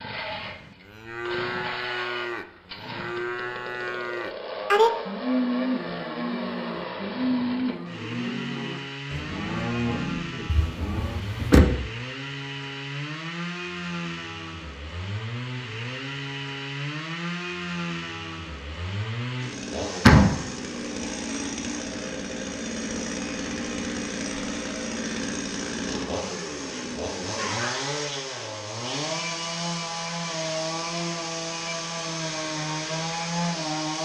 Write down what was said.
(no speech)